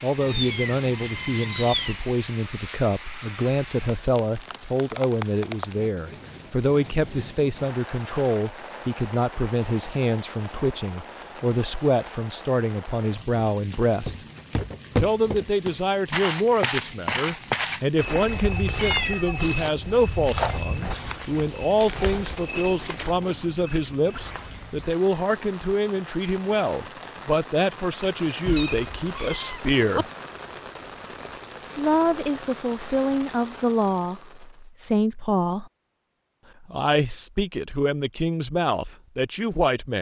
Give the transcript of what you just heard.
Although he had been unable to see him drop the poison into the cup, a glance at Hafela told Owen that it was there, for though he kept his face under control, he could not prevent his hands from twitching, or the sweat from starting upon his brow and breast. "Tell them that they desire to hear more of this matter, and if one can be sent to them who has no false tongue, who in all things fulfills the promises of his lips, that they will hearken to him and treat him well, but that for such as you they keep a spear." Love is the fulfilling of the law. St. Paul. "I speak it who am the king's mouth, that you, white man,